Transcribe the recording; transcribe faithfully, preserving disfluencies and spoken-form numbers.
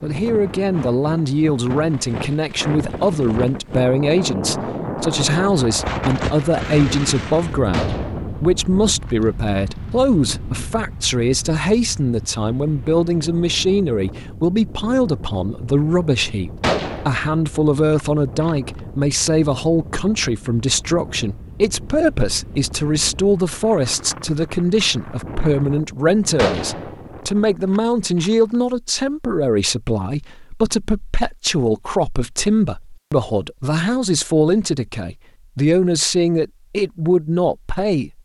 But here again the land yields rent in connection with other rent-bearing agents, such as houses and other agents above ground, which must be repaired. Close a factory is to hasten the time when buildings and machinery will be piled upon the rubbish heap. A handful of earth on a dike may save a whole country from destruction. Its purpose is to restore the forests to the condition of permanent rent earners, to make the mountains yield not a temporary supply, but a perpetual crop of timber. The houses fall into decay, the owners seeing that it would not pay